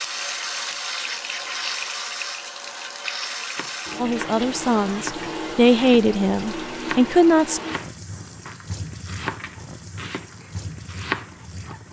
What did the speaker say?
All his other sons, they hated him and could not